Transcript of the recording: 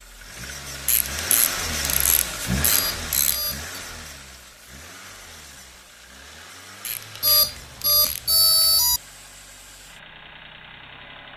(no speech)